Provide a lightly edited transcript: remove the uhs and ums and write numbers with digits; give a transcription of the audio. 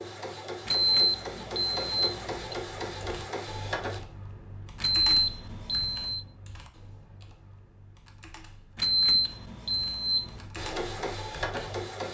(no speech)